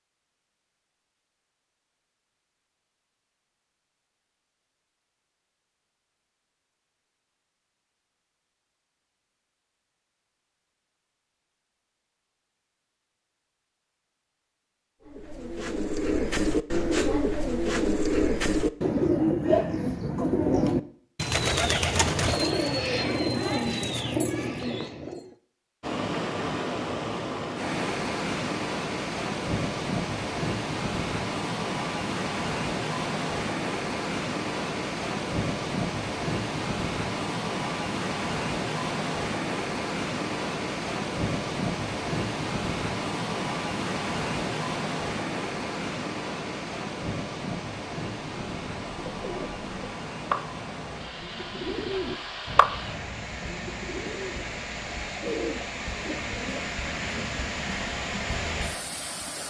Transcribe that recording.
(no speech)